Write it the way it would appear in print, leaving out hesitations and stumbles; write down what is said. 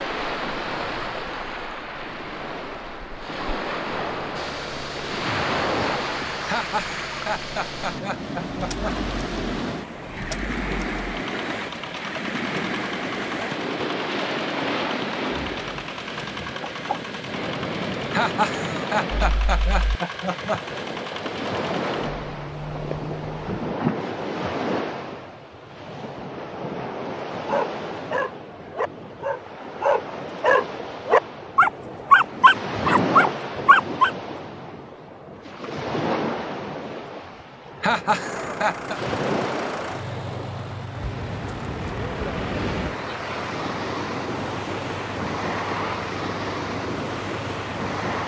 (no speech)